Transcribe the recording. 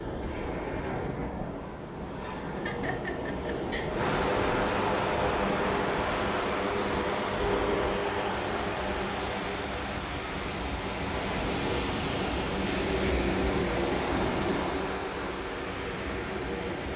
(no speech)